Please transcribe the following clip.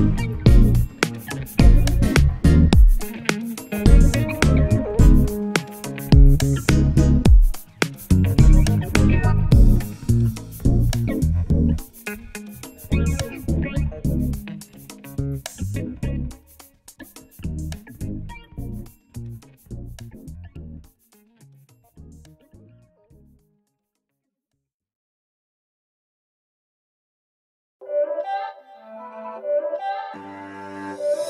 (no speech)